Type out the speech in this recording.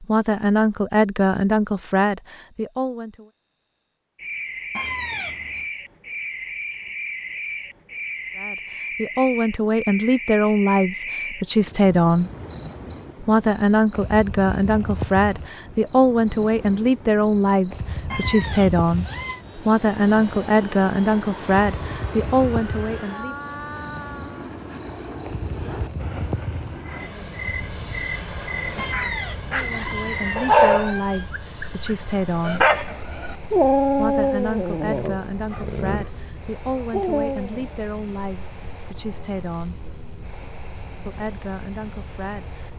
Mother and Uncle Edgar and Uncle Fred, they all went away. And lived their own lives, but she stayed on. Mother and Uncle Edgar and Uncle Fred, they all went away and lived their own lives, but she stayed on. Mother and Uncle Edgar and Uncle Fred, they all went away and lived. Their own lives, but she stayed on. Mother and Uncle Edgar and Uncle Fred, they all went away and lived their own lives, but she stayed on. Uncle Edgar and Uncle Fred,